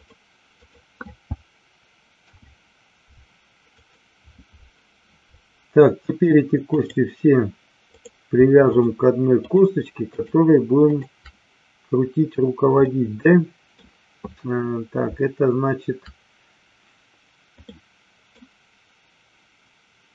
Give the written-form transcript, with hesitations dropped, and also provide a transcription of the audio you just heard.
Так, теперь эти кости все привяжем к одной косточке, которой будем крутить, руководить, да? Так, это значит